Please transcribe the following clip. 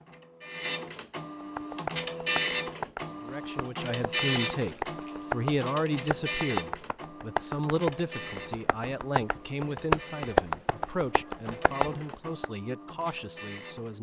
Direction which I had seen him take, for he had already disappeared. With some little difficulty, I at length came within sight of him, approached, and followed him closely yet cautiously so as